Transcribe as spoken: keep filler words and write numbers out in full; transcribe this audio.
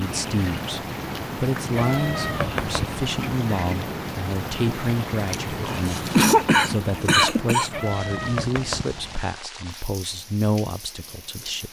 steamers, but its lines are sufficiently long and are tapering gradually enough so that the displaced water easily slips past and poses no obstacle to the ship.